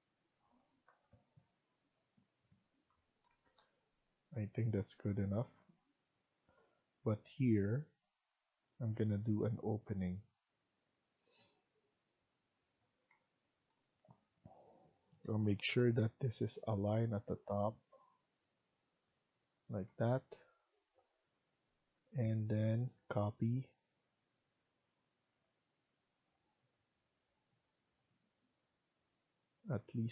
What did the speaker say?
I think that's good enough. But here, I'm gonna do an opening. I'll make sure that this is aligned at the top, like that. And then copy. At least